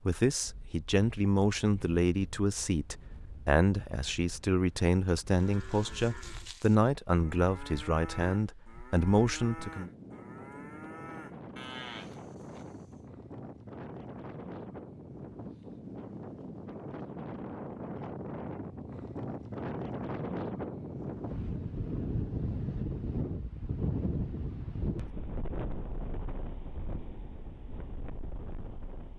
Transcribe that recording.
With this, he gently motioned the lady to a seat, and, as she still retained her standing posture, the knight ungloved his right hand and motioned to